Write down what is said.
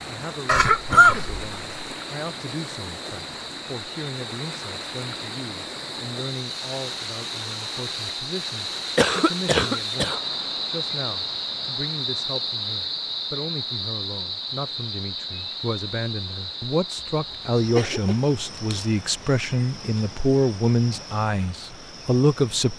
I have a right to tell you so why. I ought to do so, in fact, for hearing of the insults done to you, and learning all about your unfortunate position, she commissioned me at once, just now, to bring you this help from her. But only from her alone, not from Dimitri, who has abandoned her. What struck Alyosha most was the expression in the poor woman's eyes, a look of surprise.